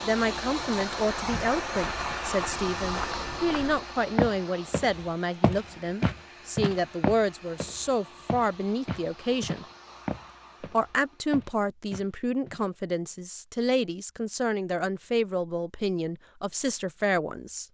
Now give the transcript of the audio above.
"Then my compliment ought to be eloquent," said Stephen, really not quite knowing what he said while Maggie looked at him, seeing that the words were so far beneath the occasion. Are apt to impart these imprudent confidences to ladies concerning their unfavourable opinion of sister fair ones.